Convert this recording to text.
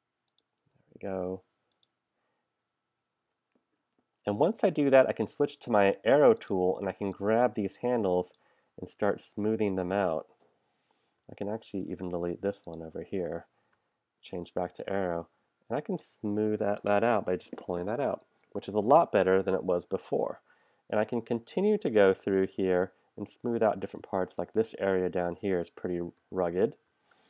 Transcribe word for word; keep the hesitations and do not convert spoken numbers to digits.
There we go. And once I do that, I can switch to my arrow tool and I can grab these handles and start smoothing them out. I can actually even delete this one over here, change back to arrow, and I can smooth that, that out by just pulling that out, which is a lot better than it was before. And I can continue to go through here and smooth out different parts, like this area down here is pretty rugged.